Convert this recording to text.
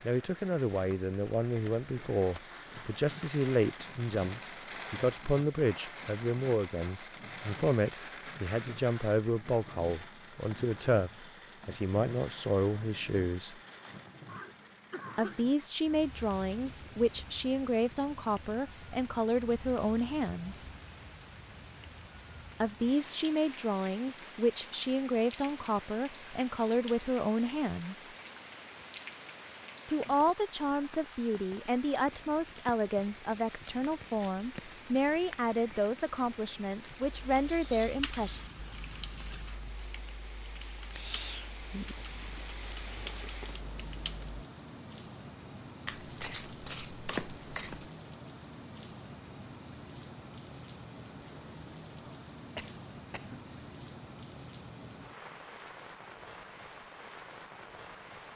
Now he took another way than the one he went before, but just as he leaped and jumped, he got upon the bridge over the moor again, and from it he had to jump over a bog hole onto a turf, as he might not soil his shoes. Of these she made drawings, which she engraved on copper and colored with her own hands. Of these she made drawings, which she engraved on copper and colored with her own hands. To all the charms of beauty and the utmost elegance of external form, Mary added those accomplishments which render their impression.